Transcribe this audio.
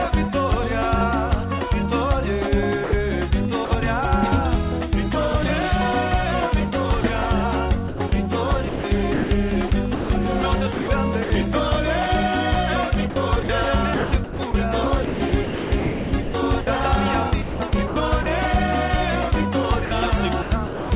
(no speech)